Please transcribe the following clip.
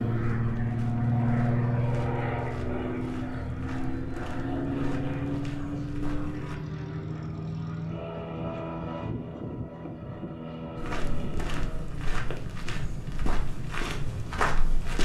(no speech)